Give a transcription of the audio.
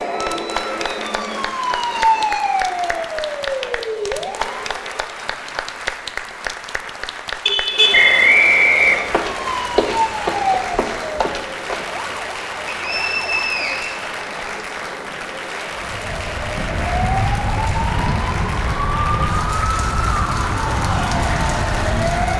(no speech)